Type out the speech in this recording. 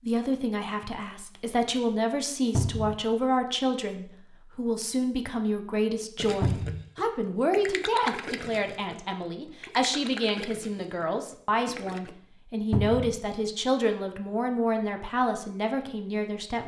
The other thing I have to ask is that you will never cease to watch over our children, who will soon become your greatest joy. I've been worried to death, declared Aunt Emily, as she began kissing the girls. Eyes warmed, and he noticed that his children lived more and more in their palace and never came near their stepmother.